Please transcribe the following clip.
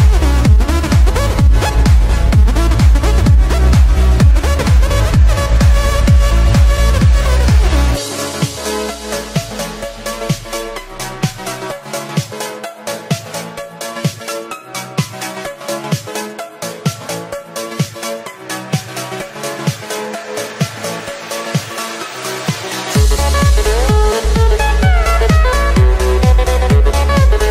(no speech)